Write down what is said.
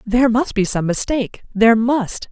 There must be some mistake. There must.